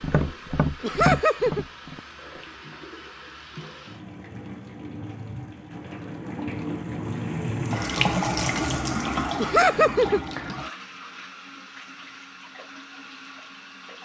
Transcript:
(no speech)